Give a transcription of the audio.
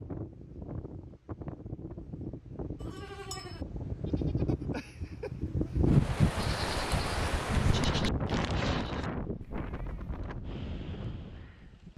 (no speech)